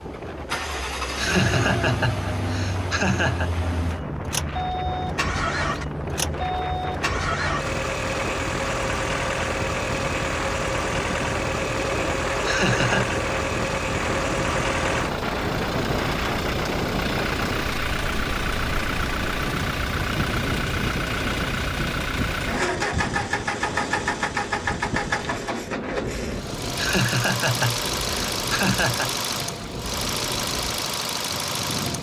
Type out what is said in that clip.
(no speech)